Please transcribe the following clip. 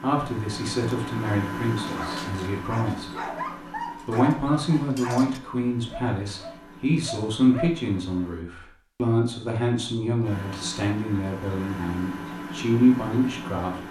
After this he set off to marry the princess, as he had promised. But when passing by the White Queen's palace, he saw some pigeons on the roof. A glance of the handsome young lad standing there bow in hand, she knew by witchcraft